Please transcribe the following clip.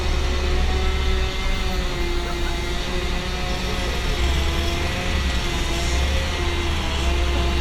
(no speech)